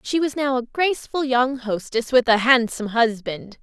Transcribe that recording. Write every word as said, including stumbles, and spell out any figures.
She was now a graceful young hostess with a handsome husband.